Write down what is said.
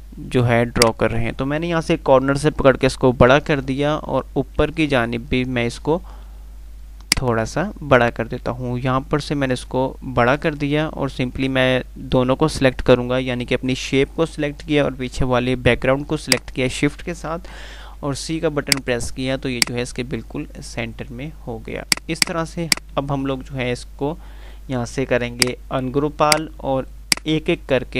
जो है ड्रॉ कर रहे हैं। तो मैंने यहाँ से कॉर्नर से पकड़ के इसको बड़ा कर दिया और ऊपर की जानिब भी मैं इसको थोड़ा सा बड़ा कर देता हूँ। यहाँ पर से मैंने इसको बड़ा कर दिया और सिंपली मैं दोनों को सिलेक्ट करूँगा, यानी कि अपनी शेप को सिलेक्ट किया और पीछे वाले बैकग्राउंड को सिलेक्ट किया शिफ्ट के साथ और सी का बटन प्रेस किया, तो ये जो है इसके बिल्कुल सेंटर में हो गया। इस तरह से अब हम लोग जो है इसको यहाँ से करेंगे अनग्रुप ऑल और एक एक करके